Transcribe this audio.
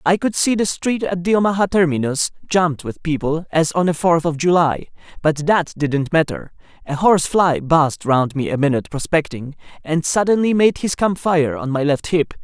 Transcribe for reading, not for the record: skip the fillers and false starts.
I could see the street at the Omaha terminus jammed with people as on the 4th of July, but that didn't matter. A horsefly buzzed round me a minute prospecting and suddenly made his campfire on my left hip,